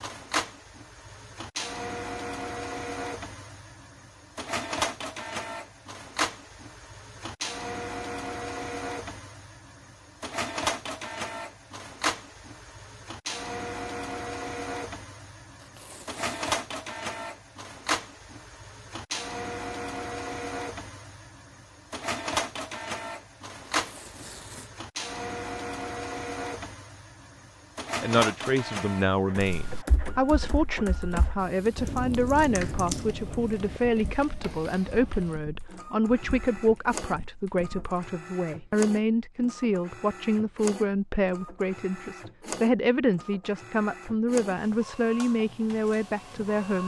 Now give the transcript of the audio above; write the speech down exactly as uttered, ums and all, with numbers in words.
And not a trace of them now remained. I was fortunate enough, however, to find a rhino path which afforded a fairly comfortable and open road on which we could walk upright the greater part of the way. I remained concealed, watching the full-grown pair with great interest. They had evidently just come up from the river and were slowly making their way back to their home.